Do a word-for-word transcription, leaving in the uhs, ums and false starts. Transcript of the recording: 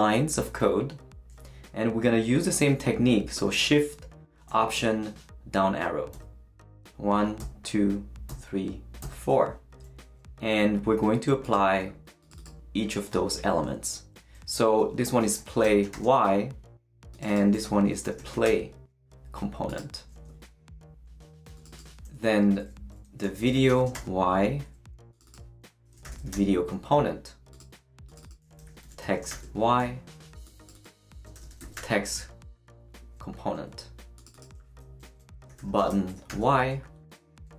lines of code, and we're gonna use the same technique. So Shift, Option, down arrow. One, two, three, four. And we're going to apply each of those elements. So this one is play Y, and this one is the play component. Then the video Y, video component. Text Y, text component. Button Y,